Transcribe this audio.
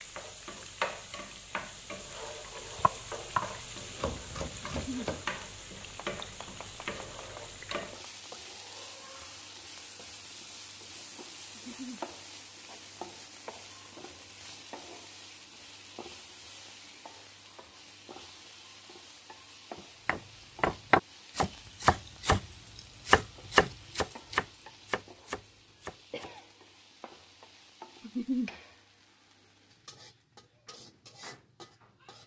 (no speech)